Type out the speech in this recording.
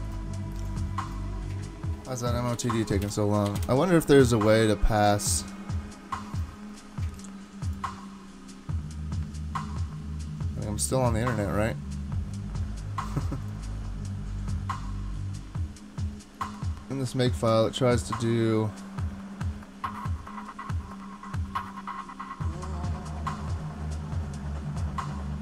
How's that MOTD taking so long? I wonder if there's a way to pass. I'm still on the internet, right? In this makefile, it tries to do